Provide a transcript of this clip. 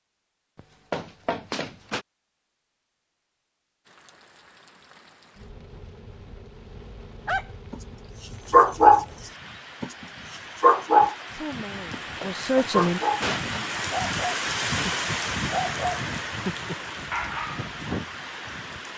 Or certainly.